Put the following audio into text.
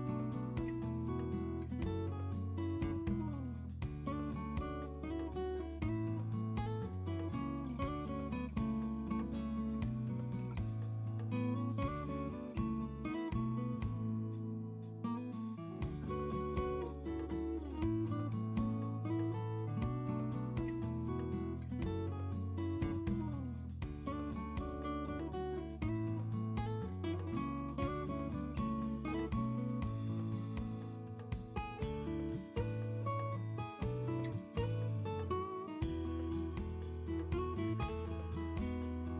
(no speech)